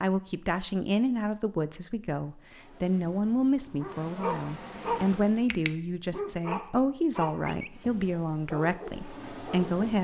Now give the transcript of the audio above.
I will keep dashing in and out of the woods as we go. Then no one will miss me for a while. And when they do, you just say, "Oh, he's all right. He'll be along directly," and go ahead